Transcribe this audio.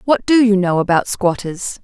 What do you know about squatters?